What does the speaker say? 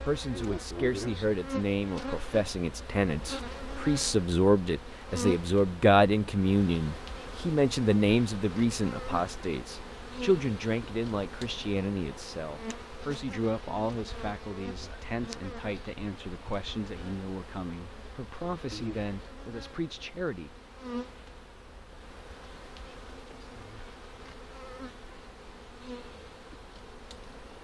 Persons who had scarcely heard its name were professing its tenets. Priests absorbed it as they absorbed God in communion. He mentioned the names of the recent apostates. Children drank it in like Christianity itself. Percy drew up all his faculties, tense and tight, to answer the questions that he knew were coming. For prophecy, then, let us preach charity.